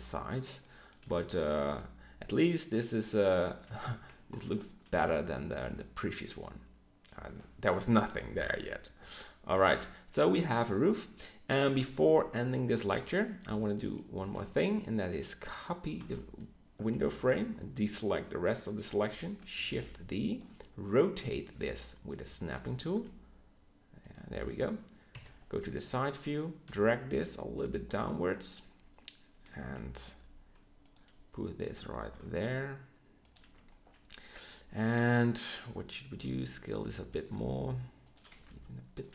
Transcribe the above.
side, but at least this is this looks better than the previous one. There was nothing there yet. All right, so we have a roof. And before ending this lecture, I want to do one more thing, and that is copy the window frame and deselect the rest of the selection. Shift D, rotate this with a snapping tool. There we go. Go to the side view, drag this a little bit downwards, and put this right there. And what should we do? Scale this a bit more. A bit